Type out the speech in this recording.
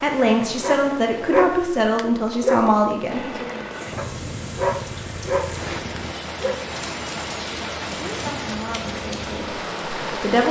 At length she settled that it could not be settled until she saw Molly again. The devil